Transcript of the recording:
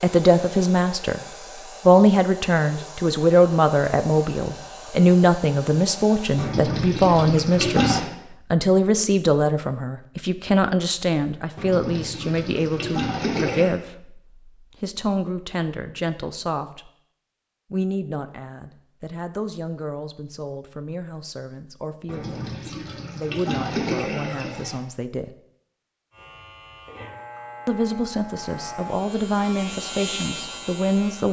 at the death of his master, Volney had returned to his widowed mother at Mobile, and knew nothing of the misfortune that had befallen his mistress, until he received a letter from her. "If you cannot understand, I feel at least you may be able to forgive." His tone grew tender, gentle, soft. We need not add that had those young girls been sold for mere house servants or field hands, they would not have brought one half the sums they did. The visible synthesis of all the divine manifestations, the winds, the